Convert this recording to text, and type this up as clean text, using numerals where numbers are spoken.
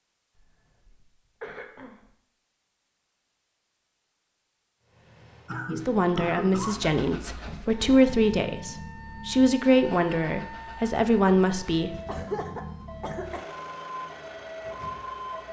The wonder of Mrs. Jennings for 2 or 3 days. She was a great wanderer, as everyone must be.